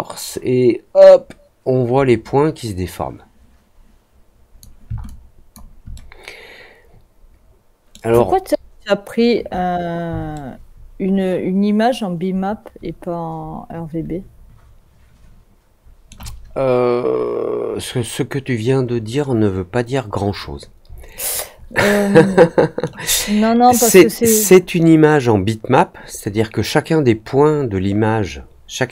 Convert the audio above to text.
et hop, on voit les points qui se déforment. Alors, pourquoi tu as pris une image en bitmap et pas en RVB? Ce que tu viens de dire ne veut pas dire grand-chose. Non, c'est une image en bitmap, c'est-à-dire que chacun des points de l'image,